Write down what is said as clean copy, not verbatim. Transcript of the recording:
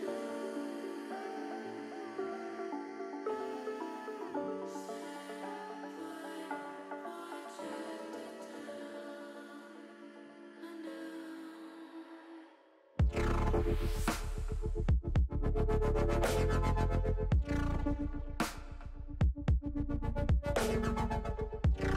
(no speech)